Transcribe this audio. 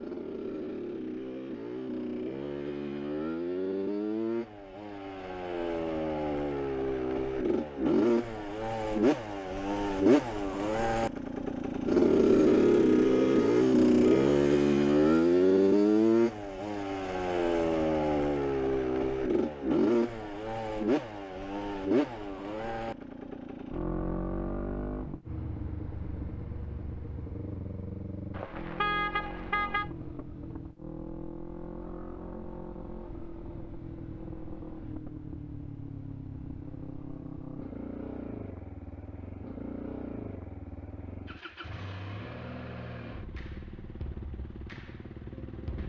(no speech)